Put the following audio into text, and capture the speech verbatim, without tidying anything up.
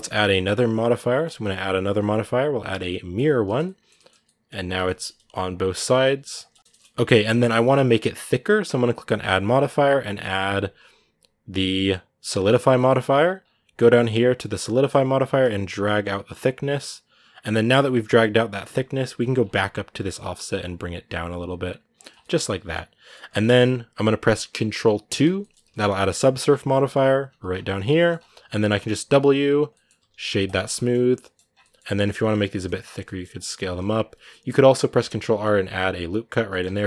Let's add another modifier. So I'm going to add another modifier. We'll add a mirror one. And now it's on both sides. Okay, and then I want to make it thicker. So I'm going to click on add modifier and add the solidify modifier. Go down here to the solidify modifier and drag out the thickness. And then now that we've dragged out that thickness, we can go back up to this offset and bring it down a little bit, just like that. And then I'm going to press control two. That'll add a subsurf modifier right down here. And then I can just W, shade that smooth. And then if you want to make these a bit thicker, you could scale them up. You could also press control R and add a loop cut right in there.